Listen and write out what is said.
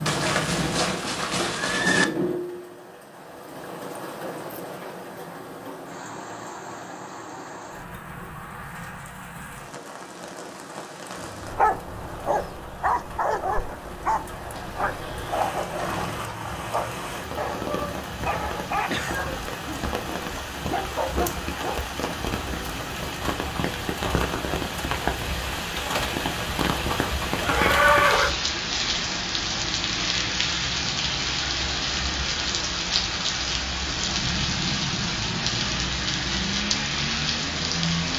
(no speech)